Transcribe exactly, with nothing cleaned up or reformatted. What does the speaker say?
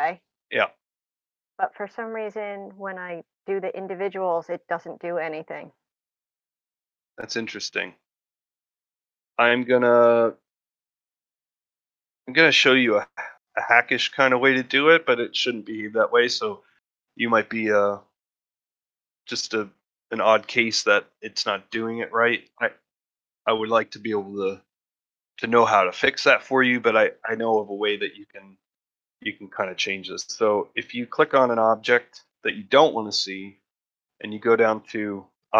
Okay. Yeah. But for some reason, when I do the individuals, it doesn't do anything. That's interesting. I'm gonna I'm gonna show you a, a hackish kind of way to do it, but it shouldn't be that way. So you might be uh just a an odd case that it's not doing it right. I I would like to be able to to know how to fix that for you, but I I know of a way that you can you can kind of change this. So if you click on an object that you don't want to see, and you go down to